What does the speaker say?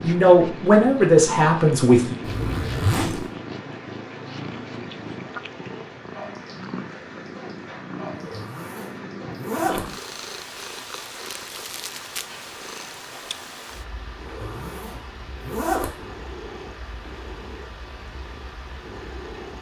You know, whenever this happens with you,